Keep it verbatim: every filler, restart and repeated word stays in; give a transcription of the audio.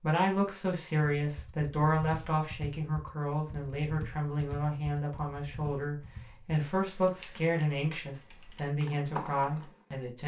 But I looked so serious that Dora left off shaking her curls and laid her trembling little hand upon my shoulder, and first looked scared and anxious, then began to cry. And it